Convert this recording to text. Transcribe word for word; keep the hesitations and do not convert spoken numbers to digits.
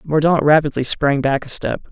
Mordaunt rapidly sprang back a step.